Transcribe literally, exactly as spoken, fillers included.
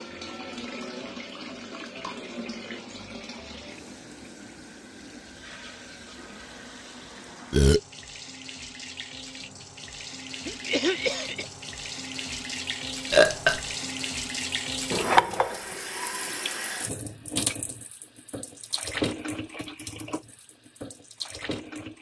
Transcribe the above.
(no speech)